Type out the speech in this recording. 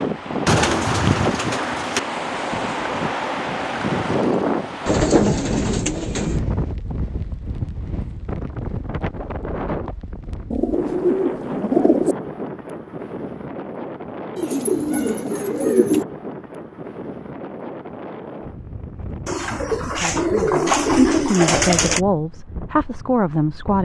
Each of these bag of wolves, half a score of them squatting